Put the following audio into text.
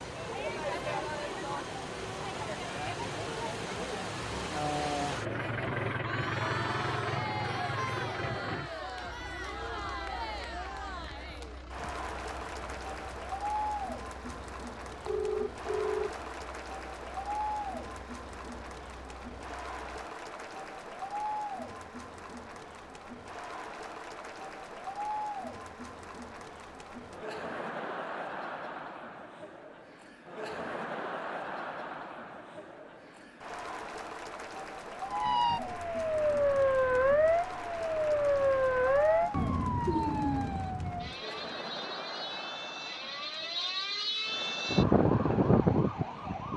(no speech)